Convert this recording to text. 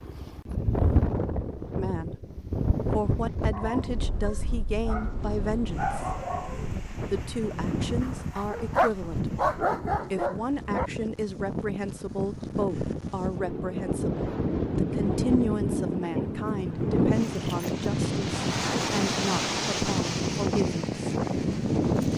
Man, for what advantage does he gain by vengeance? The two actions are equivalent. If one action is reprehensible, both are reprehensible. The continuance of mankind depends upon justice and not upon forgiveness.